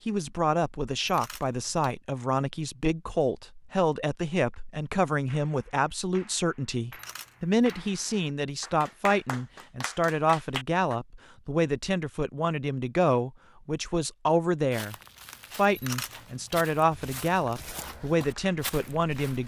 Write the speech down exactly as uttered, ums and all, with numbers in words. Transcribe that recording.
He was brought up with a shock by the sight of Ronicky's big Colt, held at the hip and covering him with absolute certainty. The minute he seen that he stopped fighting and started off at a gallop, the way the tenderfoot wanted him to go, which was over there. Fighting and started off at a gallop, the way the tenderfoot wanted him to